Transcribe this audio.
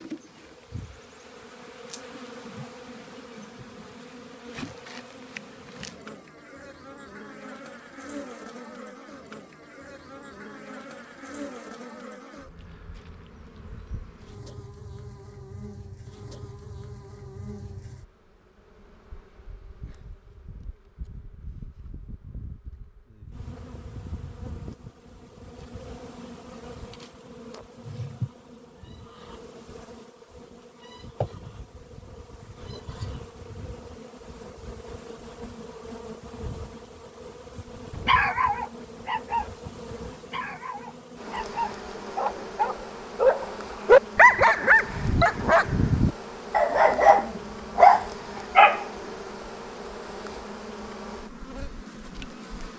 (no speech)